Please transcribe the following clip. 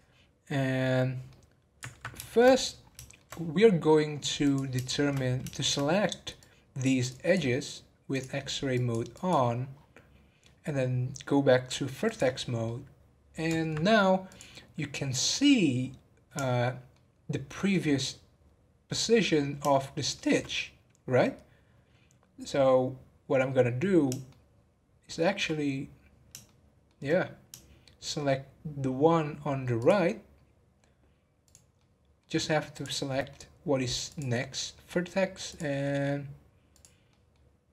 And first, we're going to select these edges with X-ray mode on, and then go back to vertex mode. And now you can see the previous position of the stitch, right? So what I'm gonna do is actually, select the one on the right. Just have to select what is next vertex, and